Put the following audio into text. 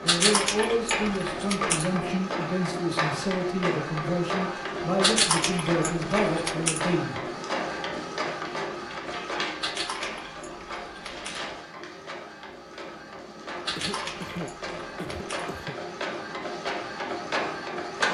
There will always be a strong presumption against the sincerity of a conversion by which the converted directly obtain.